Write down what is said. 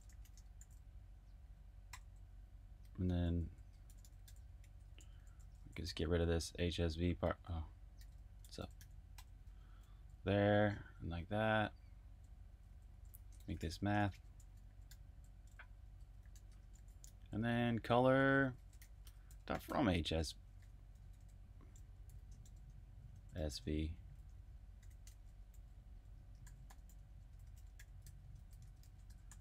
And then we can just get rid of this HSV part. Oh, what's up? There, and like that. Make this math. And then color dot from HSV.